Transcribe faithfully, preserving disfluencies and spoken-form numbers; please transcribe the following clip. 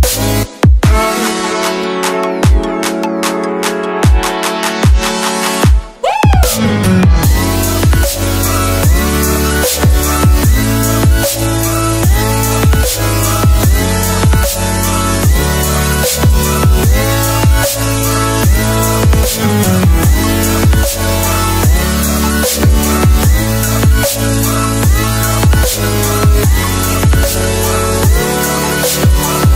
(no speech)